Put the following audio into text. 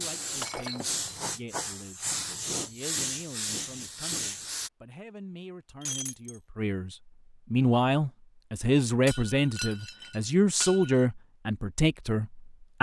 things yet to live. He is an alien from his country, but heaven may return him to your prayers. Meanwhile, as his representative, as your soldier and protector,